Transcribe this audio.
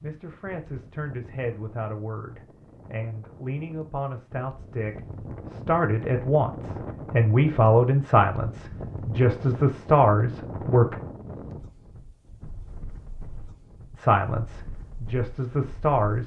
Mr. Francis turned his head without a word, and, leaning upon a stout stick, started at once, and we followed in silence, just as the stars were